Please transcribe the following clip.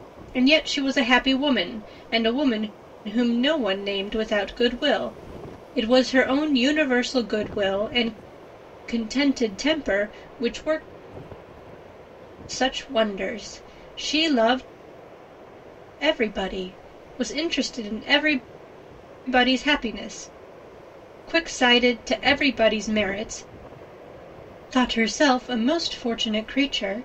and yet she was a happy woman, and a woman whom no one named without goodwill. It was her own universal goodwill and contented temper which worked such wonders. She loved everybody, was interested in everybody's happiness, quick-sighted to everybody's merits, thought herself a most fortunate creature,